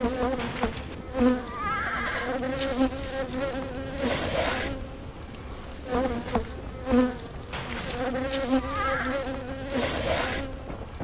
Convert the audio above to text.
(no speech)